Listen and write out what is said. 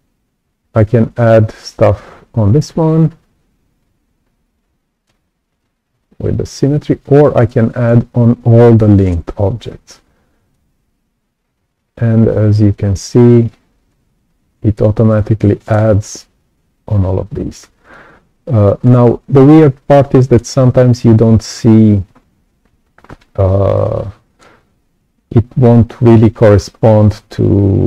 I can add stuff on this one with the symmetry, or I can add on all the linked objects. And as you can see, it automatically adds on all of these. Now, the weird part is that sometimes you don't see, it won't really correspond to